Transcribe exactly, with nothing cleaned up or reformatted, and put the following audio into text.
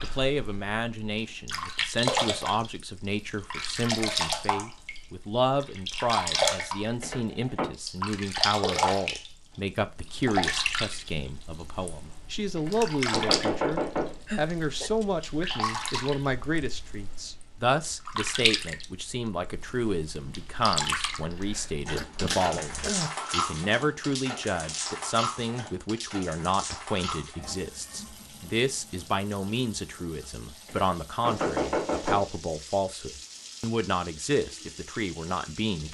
The play of imagination with the sensuous objects of nature for symbols and faith, with love and pride as the unseen impetus and moving power of all, make up the curious chess game of a poem. She is a lovely little creature. Having her so much with me is one of my greatest treats. Thus, the statement, which seemed like a truism, becomes, when restated, the following. We can never truly judge that something with which we are not acquainted exists. This is by no means a truism, but on the contrary, a palpable falsehood. It would not exist if the tree were not being